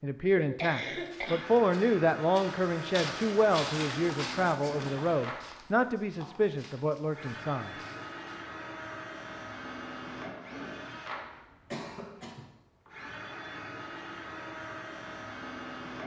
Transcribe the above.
It appeared intact, but Fuller knew that long curving shed too well through his years of travel over the road not to be suspicious of what lurked inside.